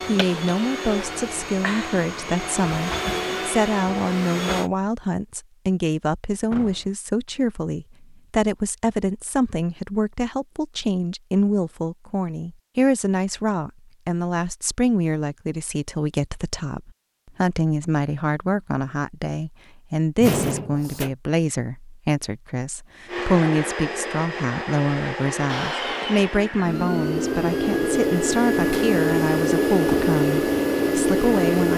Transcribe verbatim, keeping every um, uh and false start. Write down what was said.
He made no more boasts of skill and courage that summer, set out on no more wild hunts, and gave up his own wishes so cheerfully that it was evident something had worked a helpful change in willful Corny. "Here is a nice rock, and the last spring we are likely to see till we get to the top. Hunting is mighty hard work on a hot day, and this is going to be a blazer," answered Chris, pulling his big straw hat lower over his eyes. "It may break my bones, but I can't sit and starve up here, and I was a fool to come. Slip away when I